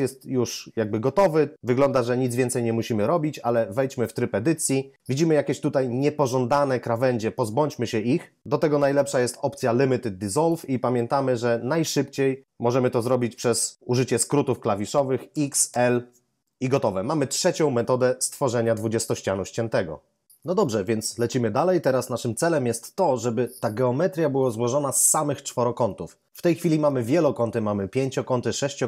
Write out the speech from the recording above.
jest już jakby gotowy. Wygląda, że nic więcej nie musimy robić, ale wejdźmy w tryb edycji. Widzimy jakieś tutaj niepożądane krawędzie, pozbądźmy się ich. Do tego najlepsza jest opcja Limited Dissolve i pamiętamy, że najszybciej możemy to zrobić przez użycie skrótów klawiszowych X, L i gotowe. Mamy trzecią metodę stworzenia 20-ścianu ściętego. No dobrze, więc lecimy dalej. Teraz naszym celem jest to, żeby ta geometria była złożona z samych czworokątów. W tej chwili mamy wielokąty, mamy pięciokąty, sześciokąty,